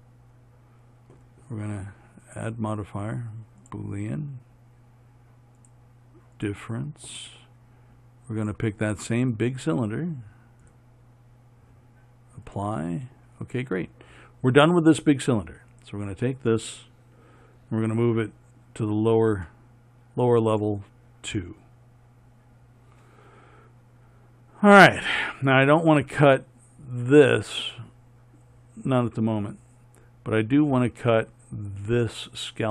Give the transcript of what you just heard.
We're going to add modifier, Boolean, difference. We're going to pick that same big cylinder, apply. Okay, great. We're done with this big cylinder. So we're going to take this and we're going to move it to the lower level 2. All right, now I don't want to cut this, not at the moment, but I do want to cut this skeleton.